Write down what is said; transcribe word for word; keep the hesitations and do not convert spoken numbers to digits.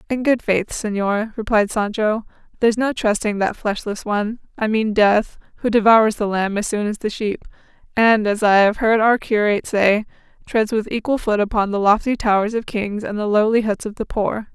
In good faith, señor, replied Sancho. There's no trusting that fleshless one, I mean Death, who devours the lamb as soon as the sheep, and, as I have heard our curate say, treads with equal foot upon the lofty towers of kings and the lowly huts of the poor.